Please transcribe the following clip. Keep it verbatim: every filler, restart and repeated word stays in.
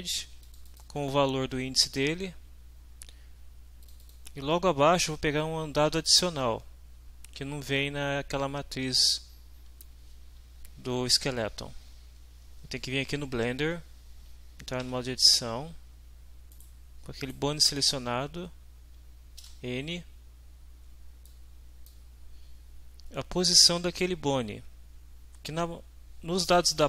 com o valor do índice dele. E logo abaixo eu vou pegar um dado adicional que não vem naquela matriz do Skeleton. Eu tenho que vir aqui no Blender, entrar no modo de edição, com aquele bônus selecionado, N, a posição daquele bone, que na, nos dados da